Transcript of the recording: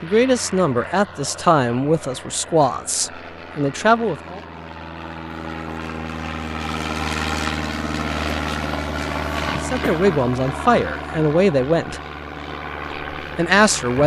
The greatest number at this time with us were squaws, and they travel with set their wigwams on fire, and away they went. And asked her whether